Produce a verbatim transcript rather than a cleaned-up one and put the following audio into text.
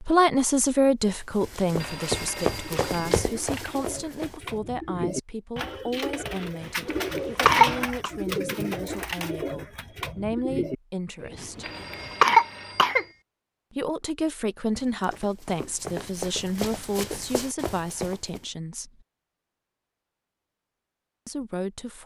Politeness is a very difficult thing for this respectable class, who see constantly before their eyes people always animated with a feeling which renders them little amiable, namely interest. You ought to give frequent and heartfelt thanks to the physician who affords you his advice or attentions. It's a road to